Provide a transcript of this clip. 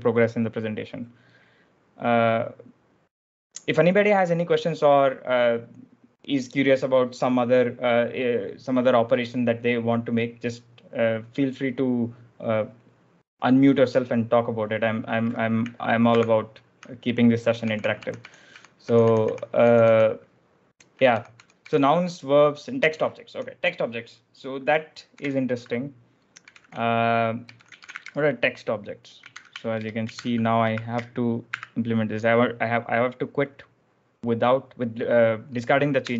progress in the presentation. If anybody has any questions or is curious about some other operation that they want to make, just feel free to unmute yourself and talk about it. I'm all about keeping this session interactive. So yeah, so nouns, verbs, and text objects. Okay, text objects. So that is interesting. What are text objects? So as you can see now, I have to implement this. I have to quit with discarding the change.